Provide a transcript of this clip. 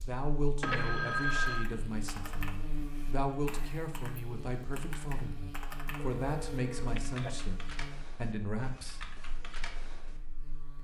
Thou wilt know every shade of my suffering. Thou wilt care for me with thy perfect fatherhood, for that makes my sonship and enwraps